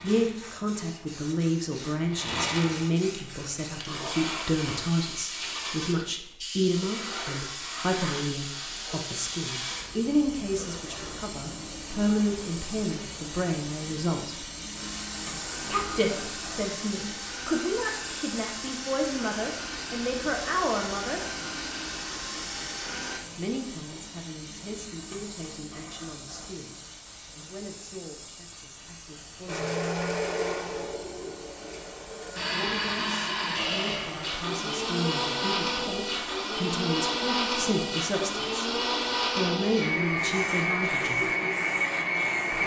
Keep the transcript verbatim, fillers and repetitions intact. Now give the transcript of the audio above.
Near contact with the leaves or branches will in many people set up an acute dermatitis with much edema and hyperemia of the skin. Even in cases which recover, permanent impairment of the brain may result. "Captain," said he, "could we not kidnap these boys and mother, and make her our mother?" Many plants have an intensely irritating action on the skin, and when absorbed act as active poison. Water gas, made by passing steam over heated pulp, contains forty percent of the substance. They are made only of chiefly hydrogen.